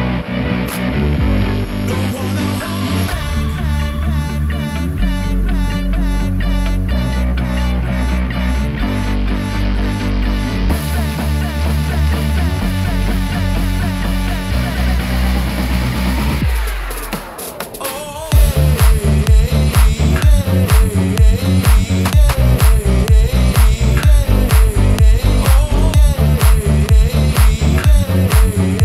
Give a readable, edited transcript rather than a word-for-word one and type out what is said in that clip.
(no speech)